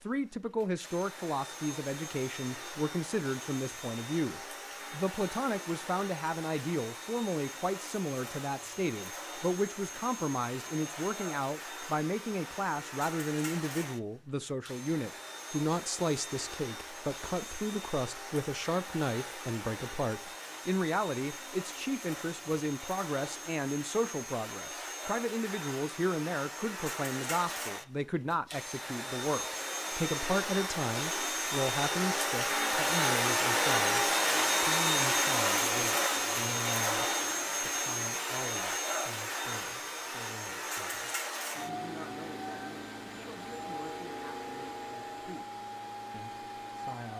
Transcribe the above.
3 typical historic philosophies of education were considered from this point of view. The Platonic was found to have an ideal formally quite similar to that stated, but which was compromised in its working out by making a class rather than an individual the social unit. Do not slice this cake, but cut through the crust with a sharp knife and break apart. In reality, its chief interest was in progress and in social progress. Private individuals here and there could proclaim the gospel. They could not execute the work. Take a part at a time, roll half an inch thick, cut in layers and fry. Clean and hard with